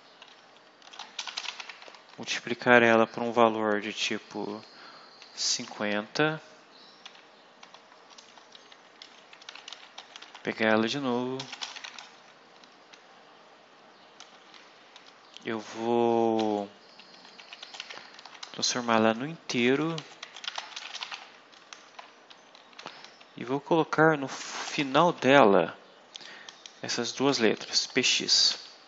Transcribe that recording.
multiplicar ela por um valor de tipo 50, pegar ela de novo, eu vou transformá-la no inteiro e vou colocar no final dela essas duas letras, px.